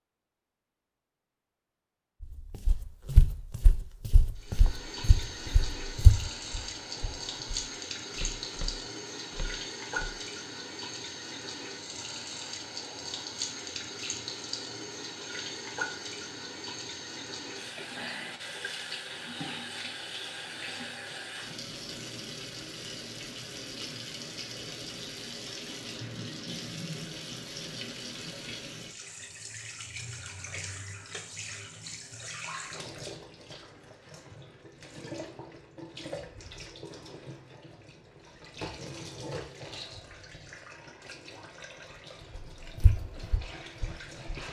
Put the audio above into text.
(no speech)